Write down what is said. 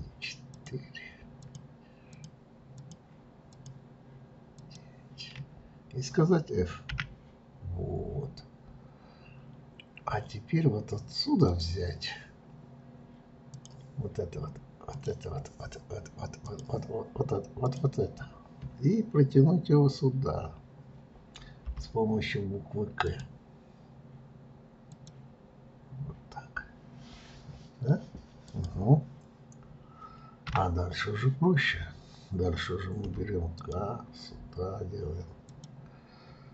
И сказать F. Вот. А теперь вот отсюда взять вот это вот это. И протянуть его сюда с помощью буквы К. Вот так. Да? Угу. А дальше уже проще. Дальше уже мы берем К, сюда делаем.